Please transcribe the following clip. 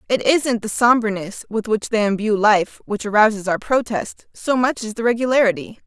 It isn't the somberness with which they imbue life which arouses our protest, so much as the regularity.